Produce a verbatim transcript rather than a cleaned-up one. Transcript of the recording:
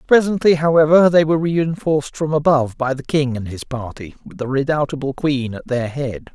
Presently, however, they were reinforced from above by the king and his party, with the redoubtable queen at their head.